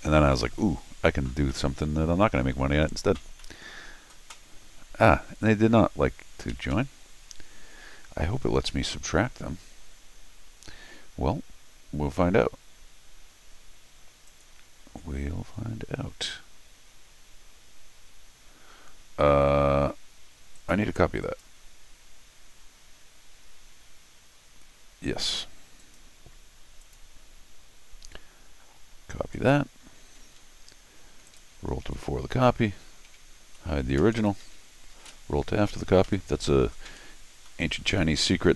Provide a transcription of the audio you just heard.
And then I was like, ooh, I can do something that I'm not going to make money at instead. And they did not like to join. I hope it lets me subtract them. Well, we'll find out. We'll find out. I need a copy of that. Yes. Copy that. Roll to before the copy. Hide the original. Roll to after the copy. That's a ancient Chinese secret